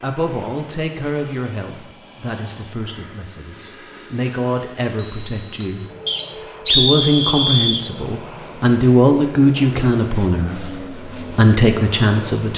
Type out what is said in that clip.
Above all, take care of your health. That is the first of blessings. May God ever protect you. To us incomprehensible, and do all the good you can upon earth, and take the chance of eternity.